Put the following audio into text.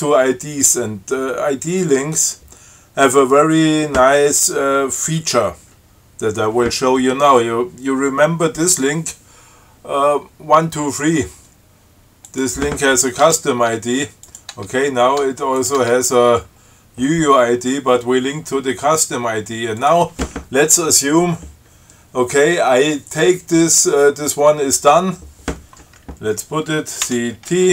to IDs, and ID links have a very nice feature that I will show you now. You remember this link 123. This link has a custom ID. Okay, now it also has a UUID, but we link to the custom ID. And now let's assume, okay, I take this, this one is done. Let's put it CT